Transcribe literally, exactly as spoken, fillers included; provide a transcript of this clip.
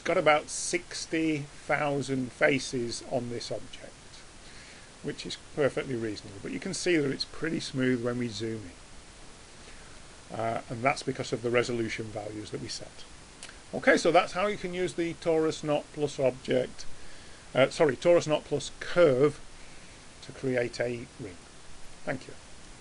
got about sixty thousand faces on this object, which is perfectly reasonable, but you can see that it's pretty smooth when we zoom in, uh, and that's because of the resolution values that we set. Okay, so that's how you can use the Torus Knot Plus object, uh, sorry, Torus Knot Plus curve to create a ring. Thank you.